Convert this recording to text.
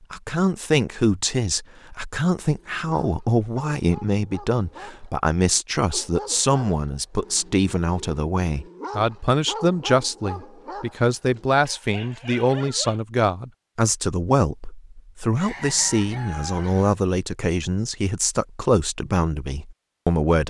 I can't think who 'tis, I can't think how or why it may be done, but I mistrust that someone has put Stephen out of the way. God punished them justly, because they blasphemed the only Son of God. As to the whelp, throughout this scene, as on all other late occasions, he had stuck close to Bounderby. Former word